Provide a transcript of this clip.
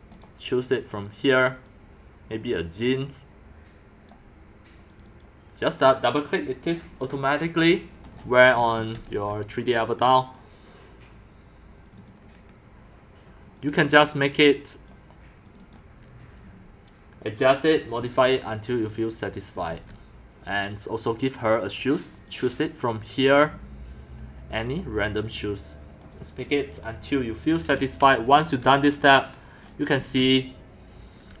choose it from here, maybe a jeans. Just double click, it is automatically wear on your 3D avatar. You can just make it, adjust it, modify it until you feel satisfied. And also give her a shoes, choose it from here, any random shoes. Just pick it until you feel satisfied. Once you've done this step, you can see